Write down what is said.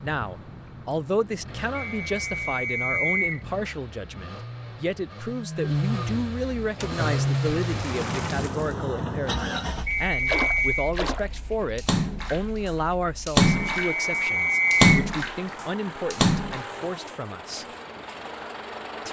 Now, although this cannot be justified in our own impartial judgment, yet it proves that we do really recognize the validity of the categorical imperative, and, with all respect for it, only allow ourselves few exceptions, which we think unimportant and forced from us.